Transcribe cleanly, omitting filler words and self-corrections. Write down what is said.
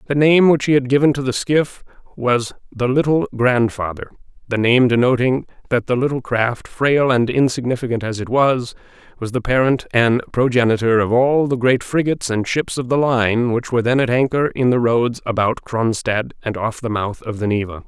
The name which he had given to the skiff was the Little Grandfather, the name denoting that the little craft, frail and insignificant as it was the parent and progenitor of all the great frigates and ships of the line which were then at anchor in the roads about Kronstadt and off the mouth of the Neva.